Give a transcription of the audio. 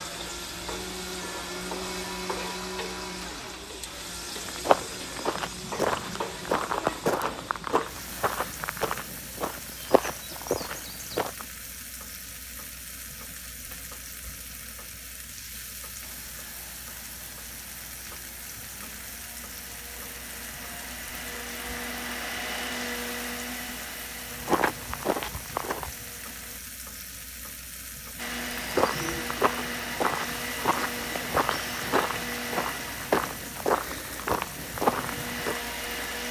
(no speech)